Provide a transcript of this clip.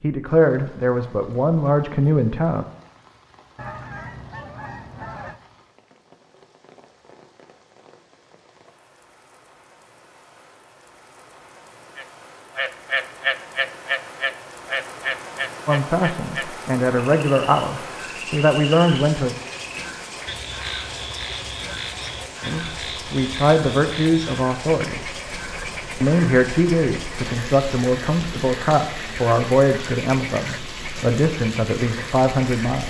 He declared there was but one large canoe in town. Unfastened, and at a regular hour, so that we learned when to. We tried the virtues of authority. We remained here 2 days to construct a more comfortable craft for our voyage to the Amazon, a distance of at least 500 miles.